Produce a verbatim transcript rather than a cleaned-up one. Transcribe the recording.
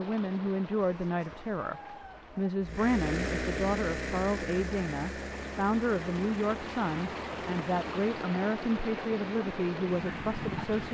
women who endured the Night of Terror. Missus Brannan is the daughter of Charles A. Dana, founder of the New York Sun, and that great American patriot of liberty who was a trusted associate